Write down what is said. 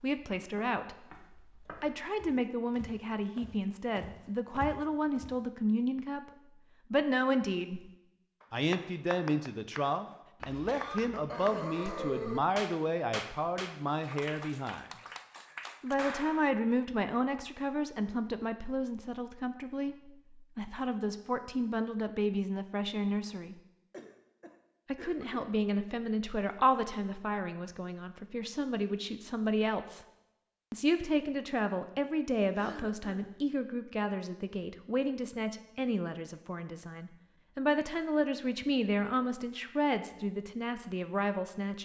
We had placed her out. I tried to make the woman take Hattie Heaphy instead, the quiet little one who stole the communion cup. But no, indeed. I emptied them into the trough and left him above me to admire the way I parted my hair behind. By the time I had removed my own extra covers and plumped up my pillows and settled comfortably, I thought of those 14 bundled up babies in the fresh air nursery. I couldn't help being in a feminine Twitter all the time the firing was going on for fear somebody would shoot somebody else. Since you've taken to travel, every day about post time an eager group gathers at the gate, waiting to snatch any letters of foreign design. And by the time the letters reach me, they are almost in shreds through the tenacity of rival snatchers.